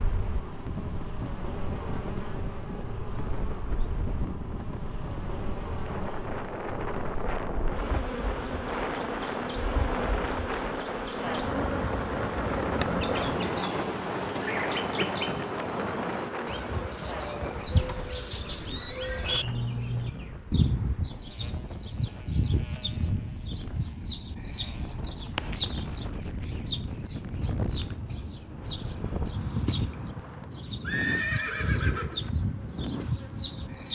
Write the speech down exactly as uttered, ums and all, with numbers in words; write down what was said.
(no speech)